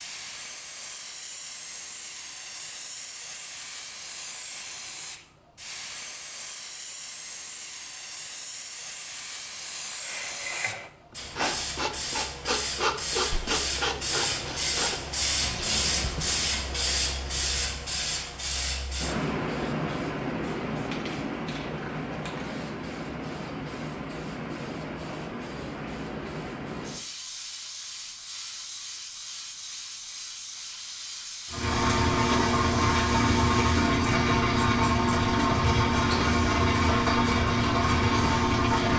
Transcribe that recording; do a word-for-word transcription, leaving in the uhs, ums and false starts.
(no speech)